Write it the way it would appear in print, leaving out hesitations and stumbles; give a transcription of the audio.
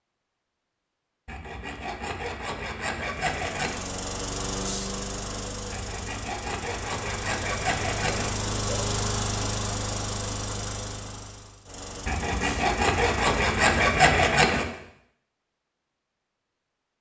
(no speech)